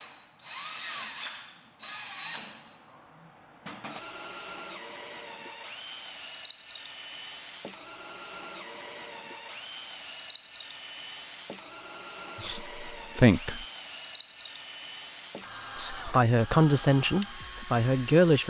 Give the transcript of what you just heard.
Think. By her condescension, by her girlish